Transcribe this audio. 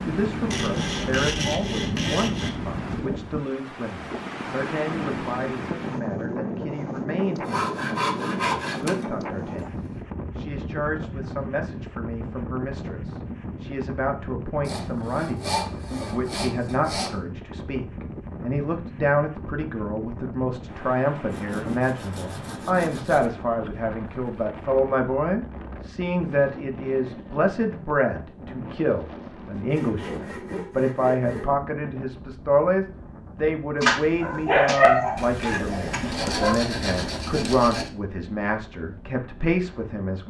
To this reproach Herod always one response, which deludes women. D'Artagnan replied in such a manner that Kitty remained in the Good, thought D'Artagnan. She is charged with some message for me from her mistress. She is about to appoint some rendezvous, of which he had not the courage to speak. And he looked down at the pretty girl with the most triumphant air imaginable. I am satisfied with having killed that fellow, my boy, seeing that it is blessed bread to kill an Englishman. But if I had pocketed his pistoles, they would have weighed me down like a balloon. But the Meditant could run with his master, kept pace with him as